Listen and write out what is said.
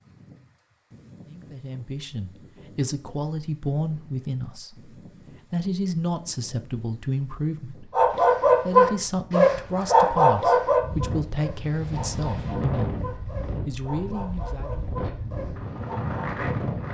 Think that ambition is a quality born within us, that it is not susceptible to improvement, that it is something thrust upon us which will take care of itself, is really an exaggeration.